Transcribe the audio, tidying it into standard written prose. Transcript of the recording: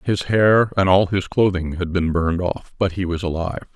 His hair and all his clothing had been burned off, but he was alive.